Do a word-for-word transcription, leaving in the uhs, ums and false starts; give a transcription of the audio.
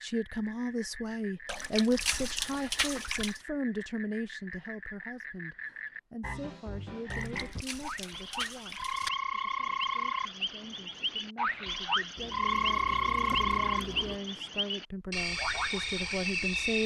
She had come all this way, and with such high hopes and firm determination to help her husband, and so far she had been able to do nothing but to watch, with a heart breaking with anguish at the meshes of the deadly night that came beyond the daring Scarlet Pimpernel, consisted of what had been saved